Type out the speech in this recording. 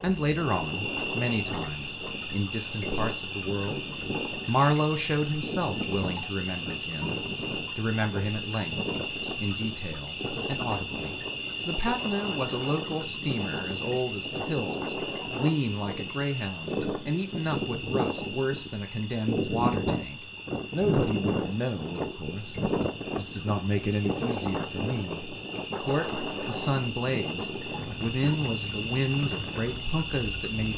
And later on, many times, in distant parts of the world, Marlowe showed himself willing to remember Jim, to remember him at length, in detail, and audibly. The Patna was a local steamer as old as the hills, lean like a greyhound, and eaten up with rust worse than a condemned water tank. Nobody would know, of course. This did not make it any easier for me. Athwart, the sun blazed. Within was the wind of great punkahs that made